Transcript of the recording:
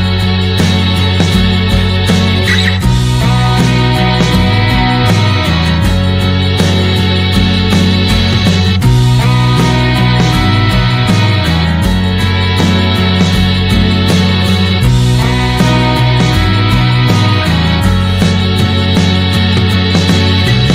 (no speech)